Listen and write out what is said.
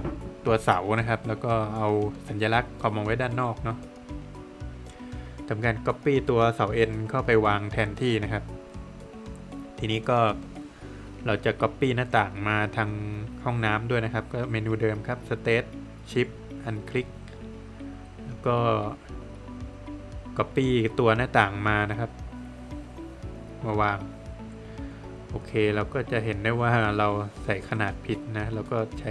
ตัวเสานะครับแล้วก็เอาสัญลักษณ์คอมมอนไว้ด้านนอกเนาะทำการ Copy ตัวเสา N เข้าไปวางแทนที่นะครับทีนี้ก็เราจะ Copy หน้าต่างมาทางห้องน้ำด้วยนะครับก็เมนูเดิมครับ State Shift Unclick แล้วก็ Copy ตัวหน้าต่างมานะครับมาวางโอเคเราก็จะเห็นได้ว่าเราใส่ขนาดผิดนะแล้วก็ใช้